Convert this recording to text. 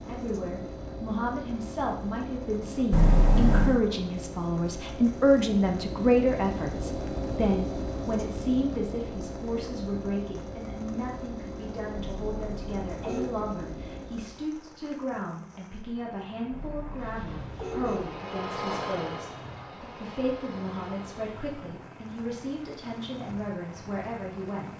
Everywhere, Muhammad himself might have been seen, encouraging his followers and urging them to greater efforts. Then, when it seemed as if his forces were breaking and that nothing could be done to hold them together any longer, he stooped to the ground and picking up a handful of gravel, hurled it against his foes. The faith of Muhammad spread quickly, and he received attention and reverence wherever he went.